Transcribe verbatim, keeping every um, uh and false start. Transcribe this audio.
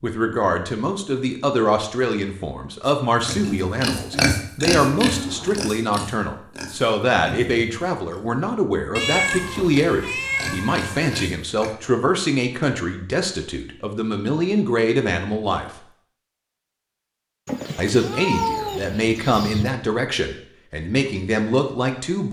With regard to most of the other Australian forms of marsupial animals, they are most strictly nocturnal, so that if a traveler were not aware of that peculiarity, he might fancy himself traversing a country destitute of the mammalian grade of animal life. Eyes of any deer that may come in that direction, and making them look like two